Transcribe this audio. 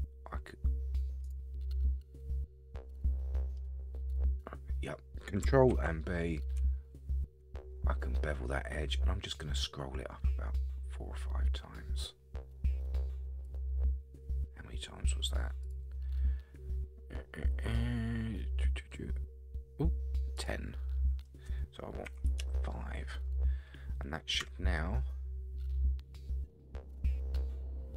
Yep, Control and B. I can bevel that edge, and I'm just going to scroll it up about 4 or 5 times. How many times was that? 10. So I want 5, and that should now